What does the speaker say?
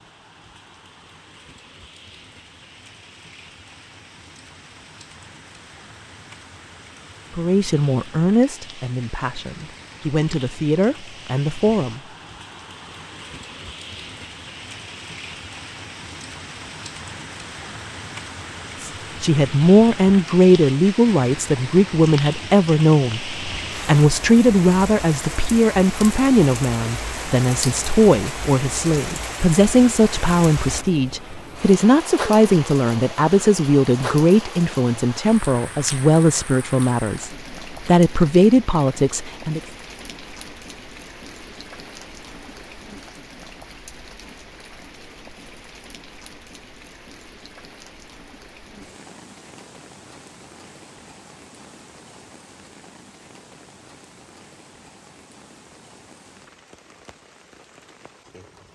Preparation more earnest and impassioned. He went to the theater and the forum. She had more and greater legal rights than Greek women had ever known, and was treated rather as the peer and companion of man than as his toy or his slave. Possessing such power and prestige, it is not surprising to learn that abbesses wielded great influence in temporal as well as spiritual matters, that it pervaded politics and